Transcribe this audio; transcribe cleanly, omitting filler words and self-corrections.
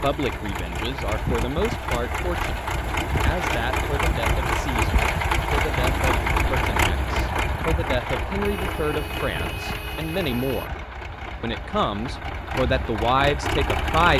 Public revenges are for the most part fortunate, as that for the death of Caesar, for the death of Pertinax, for the death of Henry III of France, and many more. When it comes, or that the wives take a pride